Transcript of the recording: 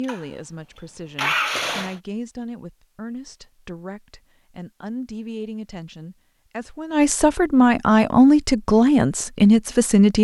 nearly as much precision, when I gazed on it with earnest, direct, and undeviating attention as when I suffered my eye only to glance in its vicinity